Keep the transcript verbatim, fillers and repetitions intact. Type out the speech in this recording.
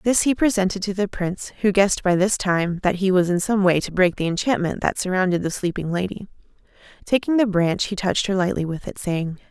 This he presented to the prince, who guessed by this time that he was in some way to break the enchantment that surrounded the sleeping lady. Taking the branch, he touched her lightly with it, saying,